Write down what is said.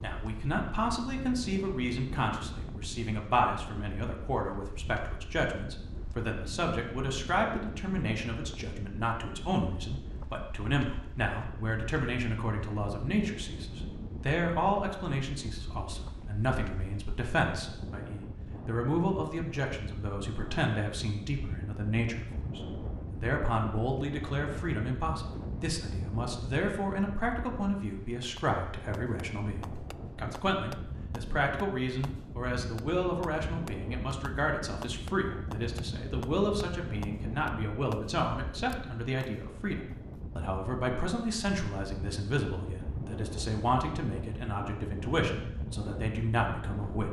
Now, we cannot possibly conceive a reason consciously receiving a bias from any other quarter with respect to its judgments, for then the subject would ascribe the determination of its judgment not to its own reason, but to an impulse. Now, where determination according to laws of nature ceases, there all explanation ceases also, and nothing remains but defense, i.e., the removal of the objections of those who pretend to have seen deeper into the nature of force, thereupon boldly declare freedom impossible. This idea must therefore, in a practical point of view, be ascribed to every rational being. Consequently, as practical reason, or as the will of a rational being, it must regard itself as free. That is to say, the will of such a being cannot be a will of its own, except under the idea of freedom. But however, by presently centralizing this invisible again, that is to say, wanting to make it an object of intuition, so that they do not become of wit,